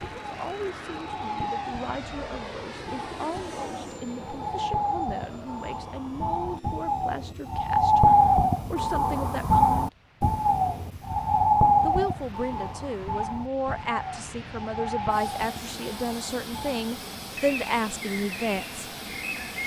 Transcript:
always seems to me that the writer of verse is almost in the position of a man who makes a mold for a plaster cast, or something of that kind. The willful Brenda, too, was more apt to seek her mother's advice after she had done a certain thing than to ask it in advance.